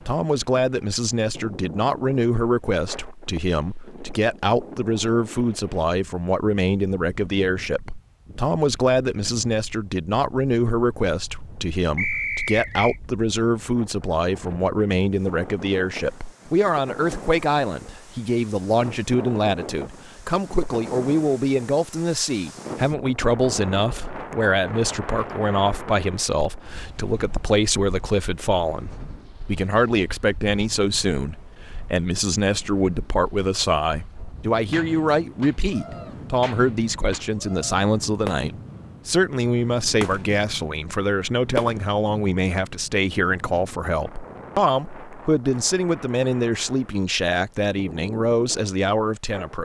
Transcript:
Tom was glad that Mrs. Nestor did not renew her request to him to get out the reserve food supply from what remained in the wreck of the airship. Tom was glad that Mrs. Nestor did not renew her request to him to get out the reserve food supply from what remained in the wreck of the airship. "We are on Earthquake Island." He gave the longitude and latitude. "Come quickly or we will be engulfed in the sea. Haven't we troubles enough?" Whereat Mr. Parker went off by himself to look at the place where the cliff had fallen. "We can hardly expect any so soon." And Mrs. Nestor would depart with a sigh. "Do I hear you right? Repeat." Tom heard these questions in the silence of the night. "Certainly we must save our gasoline, for there is no telling how long we may have to stay here and call for help." Tom, who had been sitting with the men in their sleeping shack that evening, rose as the hour of 10 approached.